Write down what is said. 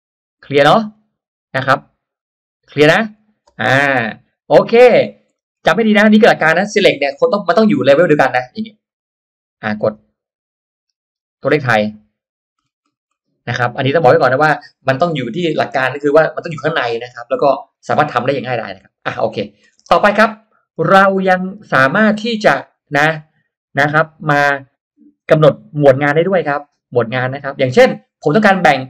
เคลียร์เนาะนะครับเคลียร์นะโอเคจำไม่ดีนะนี่คือหลักการนะ select เนี่ยมันต้องอยู่เลเวลเดียวกันนะอย่างนี้กดตัวเลขไทยนะครับอันนี้ต้องบอกไว้ก่อนนะว่ามันต้องอยู่ที่หลักการก็คือว่ามันต้องอยู่ข้างในนะครับแล้วก็สามารถทำได้อย่างง่ายดายนะครับโอเคต่อไปครับเรายังสามารถที่จะนะครับมากำหนดหมวดงานได้ด้วยครับหมวดงานนะครับอย่างเช่นผมต้องการแบ่ง